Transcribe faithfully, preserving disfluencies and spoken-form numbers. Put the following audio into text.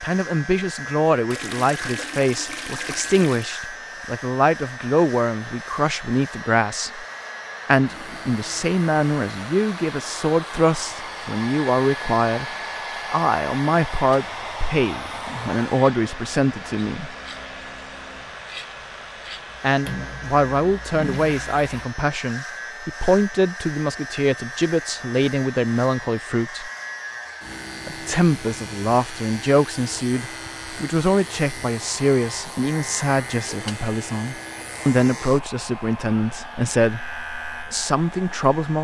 kind of ambitious glory which lighted his face was extinguished, like the light of glowworms we crush beneath the grass. And in the same manner as you give a sword thrust when you are required, I, on my part, pay when an order is presented to me. And while Raoul turned away his eyes in compassion, he pointed to the musketeers at gibbets laden with their melancholy fruit. A tempest of laughter and jokes ensued, which was only checked by a serious and even sad gesture from Pelisson, and then approached the superintendent and said, "Something troubles Mon